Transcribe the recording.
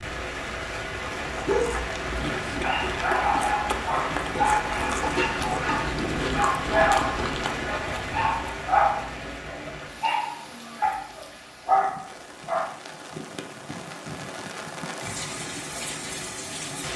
(no speech)